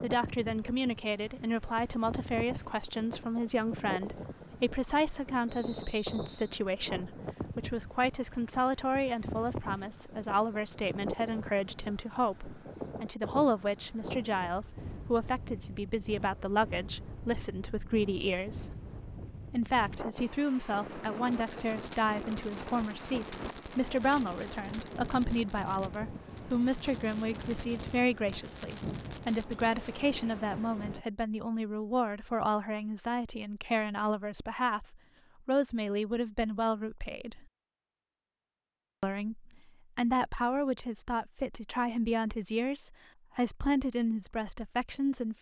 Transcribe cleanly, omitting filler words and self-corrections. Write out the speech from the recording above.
The doctor then communicated, in reply to multifarious questions from his young friend, a precise account of his patient's situation, which was quite as consolatory and full of promise as Oliver's statement had encouraged him to hope, and to the whole of which Mr. Giles, who affected to be busy about the luggage, listened with greedy ears. In fact, as he threw himself at one dexterous dive into his former seat, Mr. Brownlow returned, accompanied by Oliver, whom Mr. Grimwig received very graciously, and if the gratification of that moment had been the only reward for all her anxiety and care in Oliver's behalf, Rose Maylie would have been well repaid. And that power which has thought fit to try him beyond his years, has planted in his breast affections and